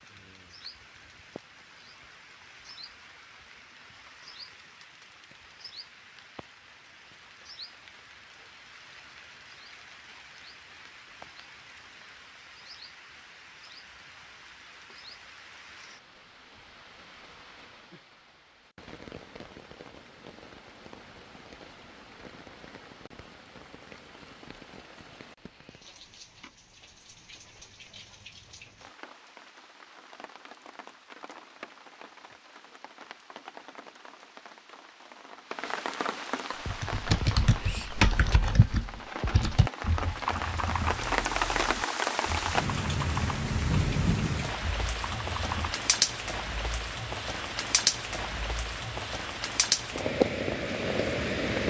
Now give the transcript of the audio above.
Mm.